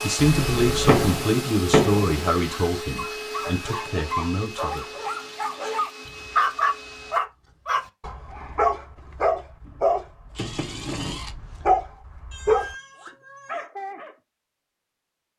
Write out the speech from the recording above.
He seemed to believe so completely the story Harry told him, and took careful note of it.